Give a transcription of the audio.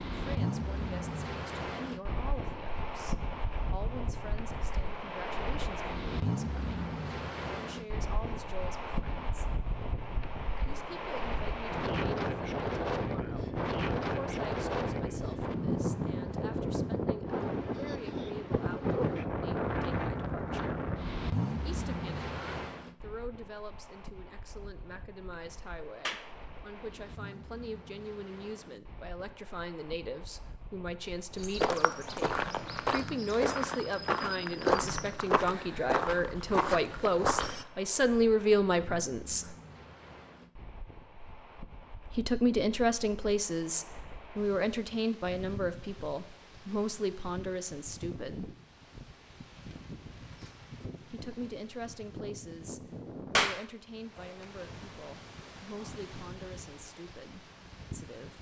France won Best Series trophy, or all of the others. Alwyn's friends extend congratulations when the baby is coming. Ben shares all his joys with friends. These people invite me to the baby thing tomorrow, but of course I excuse myself from this, and after spending a very agreeable hour, take my departure. East of Yanagaon, the road develops into an excellent macadamized highway, on which I find plenty of genuine amusement by electrifying the natives, whom I chance to meet or overtake. Creeping noiselessly up behind an unsuspecting donkey driver until quite close, I suddenly reveal my presence. He took me to interesting places, and we were entertained by a number of people, mostly ponderous and stupid. Sensitive.